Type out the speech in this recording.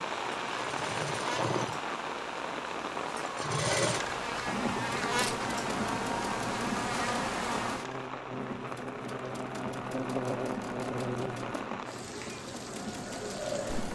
(no speech)